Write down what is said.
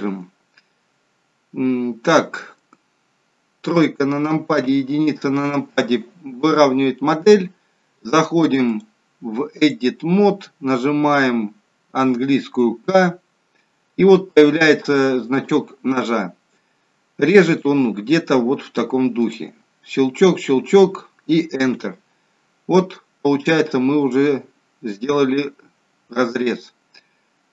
Так, тройка на нампаде, единица на нампаде выравнивает модель. Заходим в Edit Mode, нажимаем английскую К. И вот появляется значок ножа. Режет он где-то вот в таком духе. Щелчок, щелчок и Enter. Вот получается мы уже сделали разрез.